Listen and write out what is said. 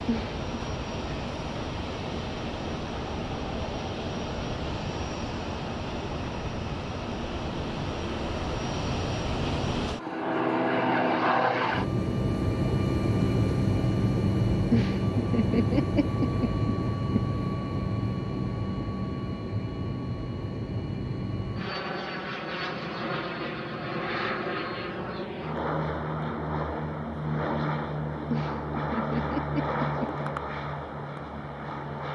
(no speech)